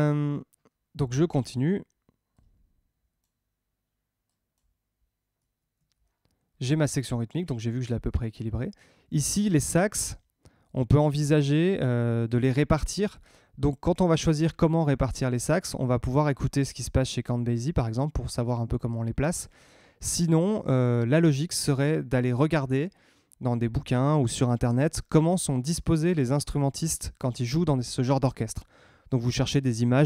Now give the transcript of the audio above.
Donc je continue. J'ai ma section rythmique, donc j'ai vu que je l'ai à peu près équilibrée. Ici, les sax, on peut envisager de les répartir. Donc quand on va choisir comment répartir les sax, on va pouvoir écouter ce qui se passe chez Count Basie, par exemple, pour savoir un peu comment on les place. Sinon, la logique serait d'aller regarder dans des bouquins ou sur Internet comment sont disposés les instrumentistes quand ils jouent dans ce genre d'orchestre. Donc vous cherchez des images